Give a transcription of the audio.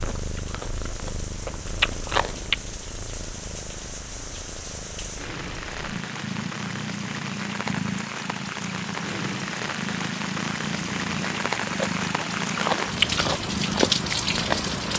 (no speech)